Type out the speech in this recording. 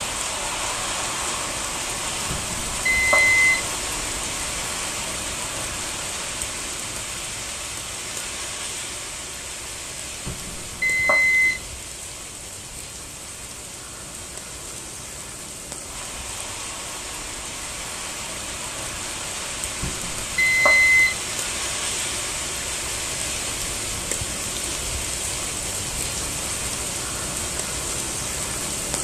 (no speech)